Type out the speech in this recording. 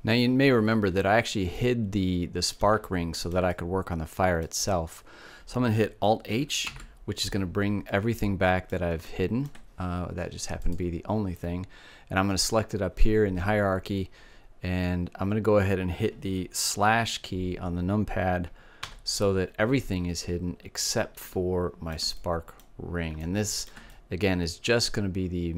Now you may remember that I actually hid the spark ring so that I could work on the fire itself. So I'm going to hit Alt-H, which is going to bring everything back that I've hidden. That just happened to be the only thing. And I'm going to select it up here in the hierarchy, and I'm going to go ahead and hit the / key on the numpad so that everything is hidden except for my spark ring. And this, again, is just going to be the